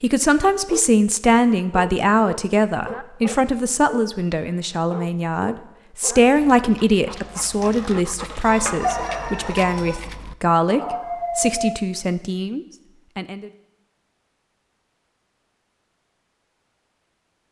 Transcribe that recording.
He could sometimes be seen standing by the hour together in front of the sutler's window in the Charlemagne yard, staring like an idiot at the sordid list of prices, which began with garlic, 62 centimes, and ended